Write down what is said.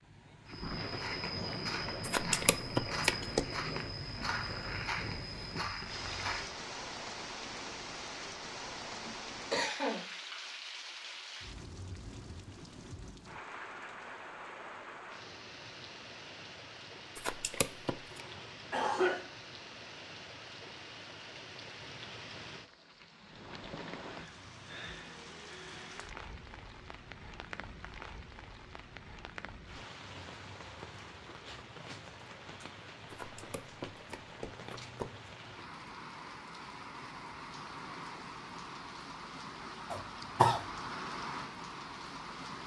(no speech)